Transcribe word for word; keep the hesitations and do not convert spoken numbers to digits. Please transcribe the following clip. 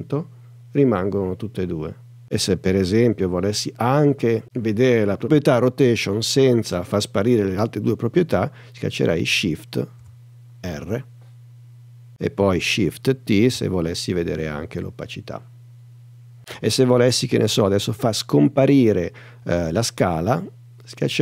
rimangono tutte e due. E se per esempio volessi anche vedere la proprietà rotation senza far sparire le altre due proprietà, schiaccerei Shift R e poi Shift T se volessi vedere anche l'opacità. E se volessi, che ne so, adesso far scomparire eh, la scala, schiaccerei